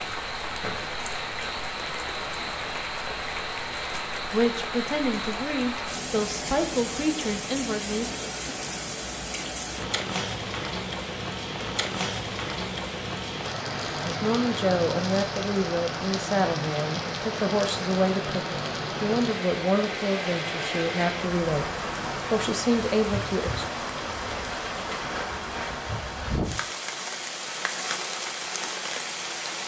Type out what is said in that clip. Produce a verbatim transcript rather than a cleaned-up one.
which, pretending to grieve those spiteful creatures inwardly, Mormon Joe unwrapped the leader in the saddle horn and took the horses away to picnic. He wondered what wonderful adventures she would have to relate, for she seemed able to ex-